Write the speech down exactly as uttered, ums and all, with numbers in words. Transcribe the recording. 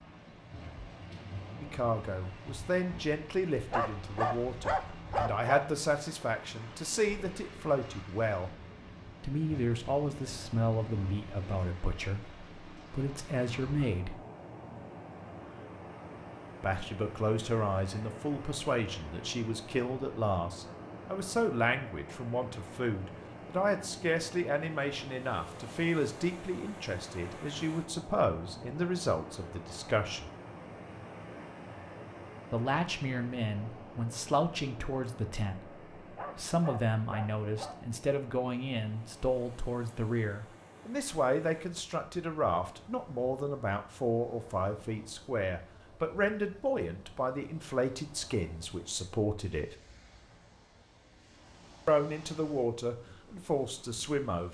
The cargo was then gently lifted into the water, and I had the satisfaction to see that it floated well. To me, there's always the smell of the meat about it, Butcher, but it's as you're made. Bathsheba closed her eyes in the full persuasion that she was killed at last. I was so languid from want of food that I had scarcely animation enough to feel as deeply interested as you would suppose in the results of the discussion. The Latchmere men went slouching towards the tent. Some of them, I noticed, instead of going in, stole towards the rear. In this way they constructed a raft not more than about four or five feet square, but rendered buoyant by the inflated skins which supported it. Thrown into the water and forced to swim over.